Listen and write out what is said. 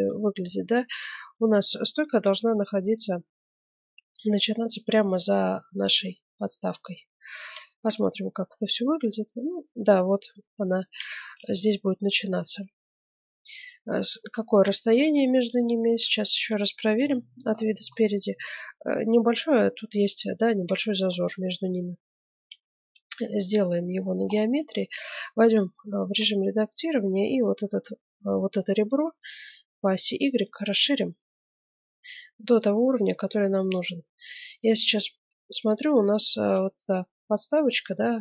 выглядит, да? У нас стойка должна начинаться прямо за нашей подставкой. Посмотрим, как это все выглядит. Ну, да, вот она здесь будет начинаться. Какое расстояние между ними? Сейчас еще раз проверим от вида спереди. Небольшое, тут есть, да, небольшой зазор между ними. Сделаем его на геометрии. Войдем в режим редактирования и вот это ребро по оси Y расширим до того уровня, который нам нужен. Я сейчас смотрю, у нас вот эта подставочка, да,